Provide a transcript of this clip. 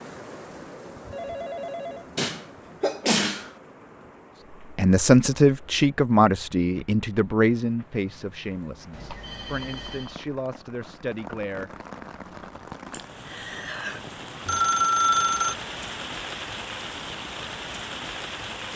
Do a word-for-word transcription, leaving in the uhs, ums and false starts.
and the sensitive cheek of modesty into the brazen face of shamelessness. For an instant she lost their steady glare.